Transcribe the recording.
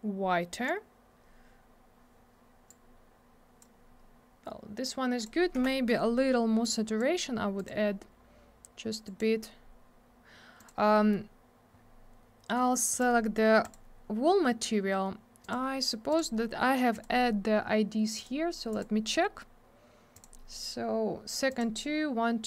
whiter. Well, this one is good. Maybe a little more saturation I would add, just a bit. I'll select the wool material. I suppose that I have added the IDs here, so let me check. So second 2, 1,